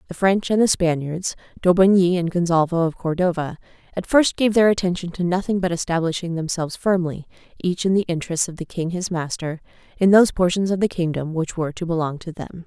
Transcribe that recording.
The French and the Spaniards, d'Aubigny and Gonzalvo of Cordova, at first gave their attention to nothing but establishing themselves firmly, each in the interests of the king his master, in those portions of the kingdom which were to belong to them.